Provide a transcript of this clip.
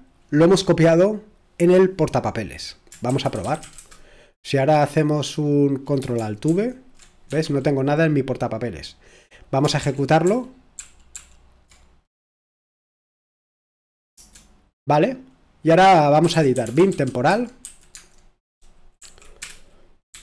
lo hemos copiado en el portapapeles. Vamos a probar. Si ahora hacemos un control alt V, ¿ves? No tengo nada en mi portapapeles. Vamos a ejecutarlo. Vale. Y ahora vamos a editar bin temporal.